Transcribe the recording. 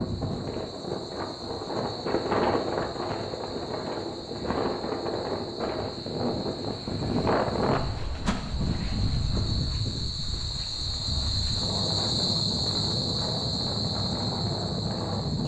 (no speech)